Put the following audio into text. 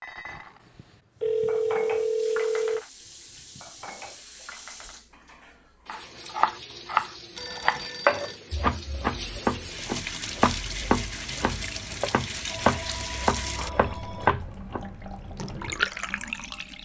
(no speech)